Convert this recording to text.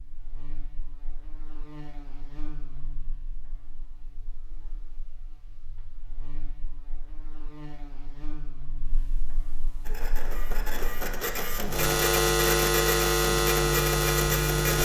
(no speech)